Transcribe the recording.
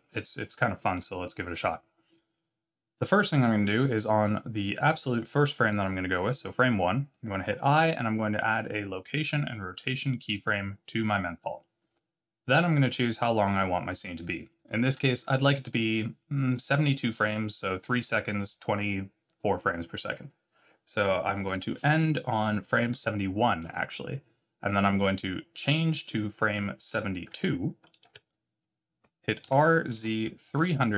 it's kind of fun, so let's give it a shot. The first thing I'm going to do is on the absolute first frame that I'm going to go with, so frame 1, I'm going to hit I, and I'm going to add a location and rotation keyframe to my menthol. Then I'm going to choose how long I want my scene to be. In this case, I'd like it to be 72 frames, so 3 seconds, 24 frames per second. So I'm going to end on frame 71, actually, and then I'm going to change to frame 72, hit RZ 300